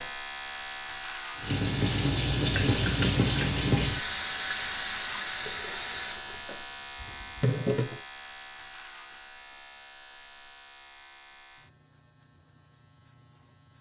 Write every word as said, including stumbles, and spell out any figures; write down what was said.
(no speech)